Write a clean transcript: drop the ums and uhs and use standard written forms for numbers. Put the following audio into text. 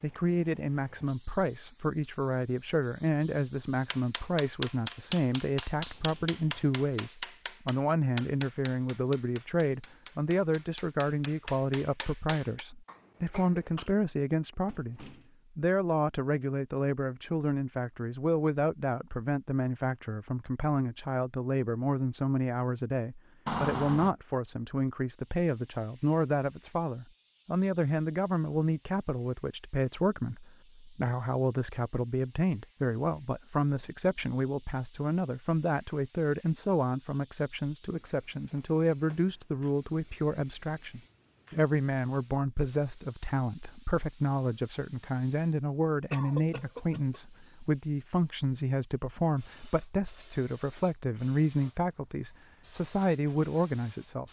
they created a maximum price for each variety of sugar, and as this maximum price was not the same, they attacked property in two ways. On the one hand, interfering with the liberty of trade, on the other, disregarding the equality of proprietors. They formed a conspiracy against property. Their law to regulate the labor of children in factories will without doubt prevent the manufacturer from compelling a child to labor more than so many hours a day, but it will not force him to increase the pay of the child, nor that of its father. On the other hand, the government will need capital with which to pay its workmen. Now, how will this capital be obtained? Very well, but from this exception we will pass to another, from that to a third, and so on from exceptions to exceptions, until we have reduced the rule to a pure abstraction. Every man were born possessed of talent, perfect knowledge of certain kinds, and, in a word, an innate acquaintance with the functions he has to perform, but destitute of reflective and reasoning faculties. Society would organize itself,